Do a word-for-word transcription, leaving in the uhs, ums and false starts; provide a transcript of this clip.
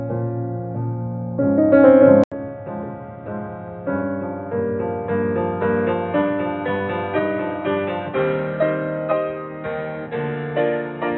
(no speech)